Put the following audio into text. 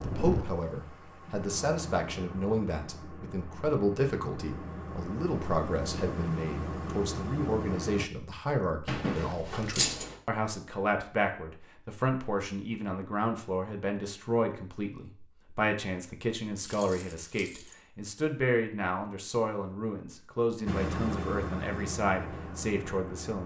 Pope, however, had the satisfaction of knowing that, with incredible difficulty, a little progress had been made towards the reorganization of the hierarchy in all countries. Our house had collapsed backward. The front portion, even on the ground floor, had been destroyed completely. By a chance, the kitchen and scullery had escaped. It stood buried now under soil and ruins, closed in by tons of earth on every side, save toward the cylinder.